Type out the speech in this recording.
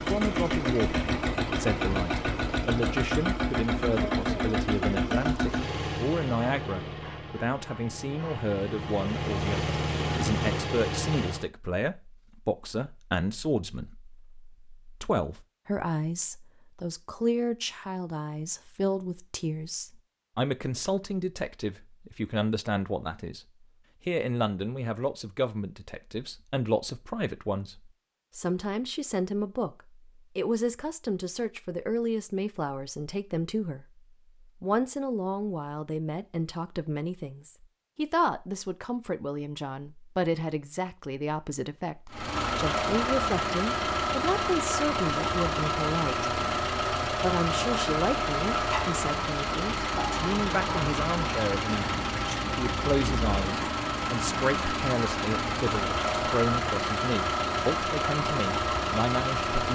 From a block of wood, said the writer, a logician could infer the possibility of an Atlantic or a Niagara without having seen or heard of one or the other. Is an expert single-stick player, boxer, and swordsman. 12. Her eyes, those clear child eyes filled with tears. I'm a consulting detective, if you can understand what that is. Here in London we have lots of government detectives and lots of private ones. Sometimes she sent him a book. It was his custom to search for the earliest Mayflowers and take them to her. Once in a long while they met and talked of many things. He thought this would comfort William John, but it had exactly the opposite effect. Gently reflecting, had not been certain that he had been polite. "But I'm sure she liked me," he said gravely. Leaning back in his armchair of an evening, he would close his eyes and scrape carelessly at the fiddle thrown across his knee. "Oh, they come to me, and I managed to